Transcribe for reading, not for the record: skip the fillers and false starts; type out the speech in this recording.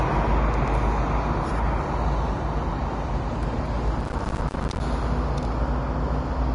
(no speech)